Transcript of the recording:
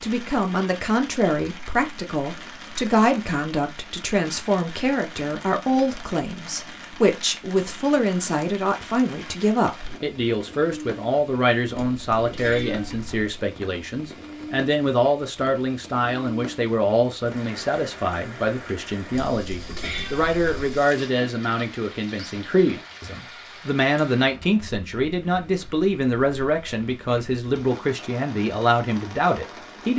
to become, on the contrary, practical, to guide conduct, to transform character, are old claims, which, with fuller insight, it ought finally to give up. It deals first with all the writer's own solitary and sincere speculations, and then with all the startling style in which they were all suddenly satisfied by the Christian theology. The writer regards it as amounting to a convincing creed. The man of the 19th century did not disbelieve in the resurrection because his liberal Christianity allowed him to doubt it. He